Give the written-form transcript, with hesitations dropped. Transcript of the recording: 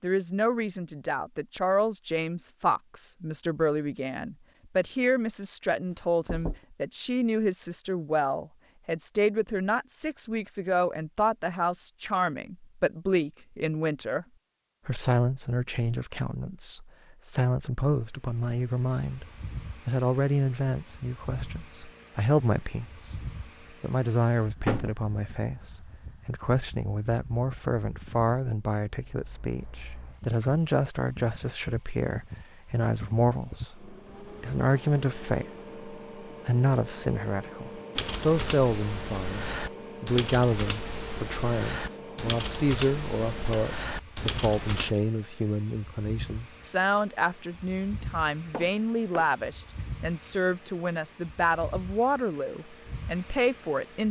"There is no reason to doubt that Charles James Fox," Mr. Burley began, but here Mrs. Stretton told him that she knew his sister well, had stayed with her not 6 weeks ago, and thought the house charming, but bleak in winter. Her silence and her change of countenance, silence imposed upon my eager mind, that had already in advance new questions. I held my peace, but my desire was painted upon my face, and questioning with that more fervent far than by articulate speech, that as unjust our justice should appear in eyes of mortals, is an argument of faith, and not of sin heretical. So seldom, Father, do we gather them for triumph, or of Caesar or of poet, the fault and shame of human inclinations. Sound afternoon time vainly lavished and served to win us the battle of Waterloo, and pay for it in